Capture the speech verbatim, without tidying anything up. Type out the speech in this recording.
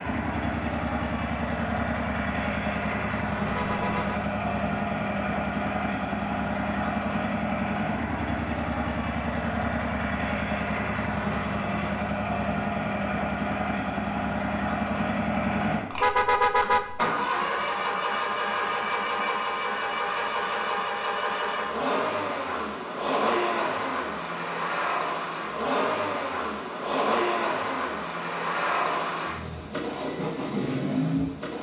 (no speech)